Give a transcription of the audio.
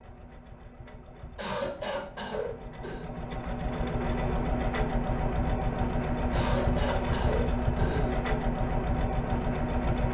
(no speech)